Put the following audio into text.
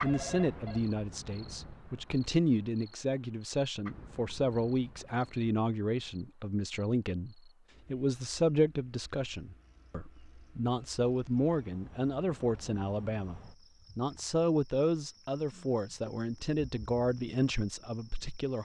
In the Senate of the United States, which continued in executive session for several weeks after the inauguration of Mr. Lincoln, it was the subject of discussion. Not so with Morgan and other forts in Alabama. Not so with those other forts that were intended to guard the entrance of a particular